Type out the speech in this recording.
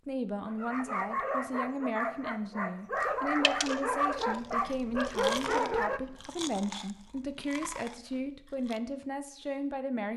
Neighbor on one side was a young American engineer, and in their conversation they came in time to the topic of invention and the curious attitude for inventiveness shown by the American